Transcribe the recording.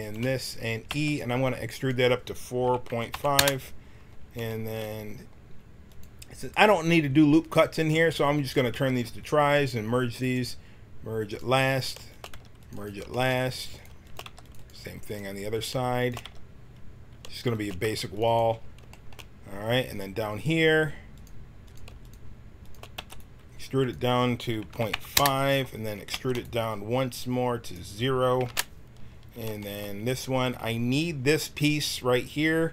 and this and E, and I'm going to extrude that up to 4.5, and then I don't need to do loop cuts in here, so I'm just going to turn these to tries and merge these. Merge at last, merge at last. Same thing on the other side. Just going to be a basic wall. All right, and then down here, extrude it down to 0.5, and then extrude it down once more to 0. And then this one, I need this piece right here